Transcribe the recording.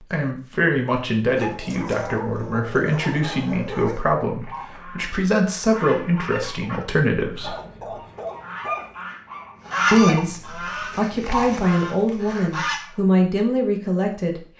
I am very much indebted to you, Dr. Mortimer, for introducing me to a problem which presents several interesting alternatives. Rooms occupied by an old woman whom I dimly recollected